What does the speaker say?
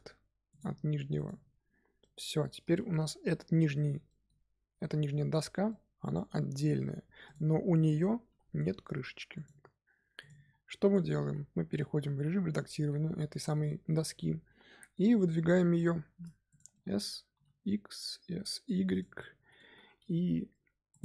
от нижнего. Все, теперь у нас эта нижняя доска, она отдельная, но у нее нет крышечки. Что мы делаем? Мы переходим в режим редактирования этой самой доски и выдвигаем ее S, X, S, Y и